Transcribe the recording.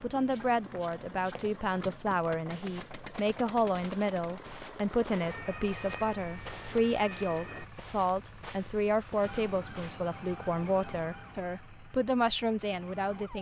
Put on the breadboard about 2 pounds of flour in a heap. Make a hollow in the middle and put in it a piece of butter, 3 egg yolks, salt, and 3 or 4 tablespoons full of lukewarm water. Put the mushrooms in without dipping